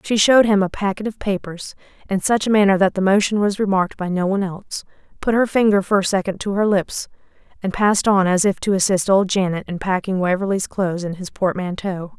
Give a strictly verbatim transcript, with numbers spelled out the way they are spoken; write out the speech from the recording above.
She showed him a packet of papers, in such a manner that the motion was remarked by no one else, put her finger for a second to her lips, and passed on as if to assist old Janet in packing Waverley's clothes in his portmanteau.